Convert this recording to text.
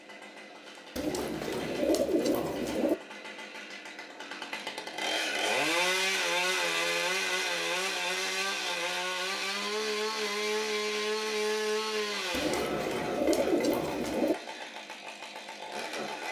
(no speech)